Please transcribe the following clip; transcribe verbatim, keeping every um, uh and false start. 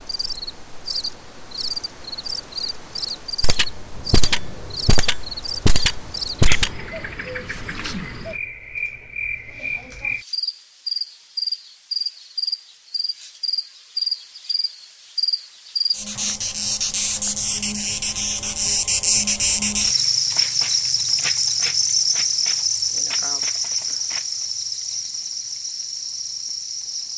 Naka